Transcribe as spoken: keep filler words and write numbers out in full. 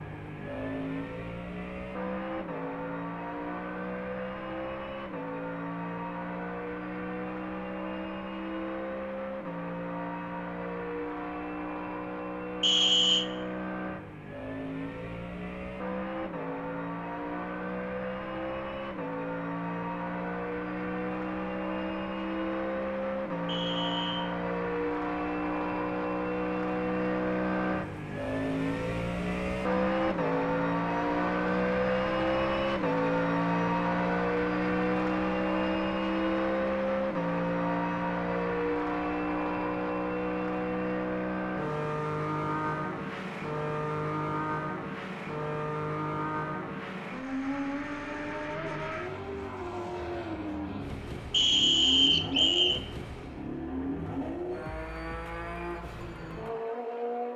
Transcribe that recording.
(no speech)